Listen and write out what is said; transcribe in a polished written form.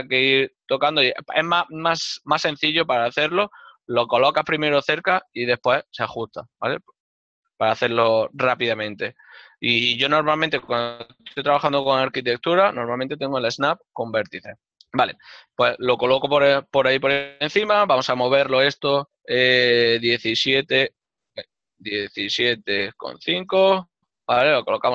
que ir tocando. Es más sencillo para hacerlo. Lo colocas primero cerca y después se ajusta, ¿vale? Para hacerlo rápidamente. Y yo normalmente cuando estoy trabajando con arquitectura, normalmente tengo el snap con vértice. Vale, pues lo coloco por ahí por encima. Vamos a moverlo esto 17,5. Vale, lo colocamos